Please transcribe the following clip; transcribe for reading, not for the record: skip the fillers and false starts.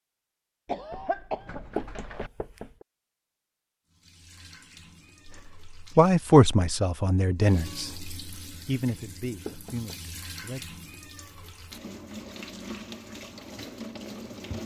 Why force myself on their dinners, even if it be cumulative?